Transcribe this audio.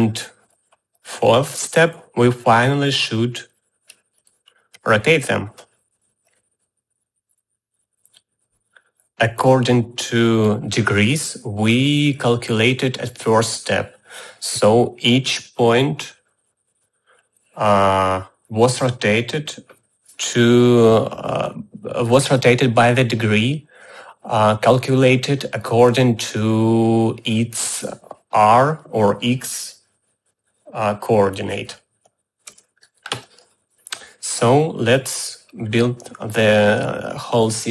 And fourth step, we finally should rotate them according to degrees we calculated at first step. So each point was rotated by the degree calculated according to its r or x coordinate. So let's build the whole system.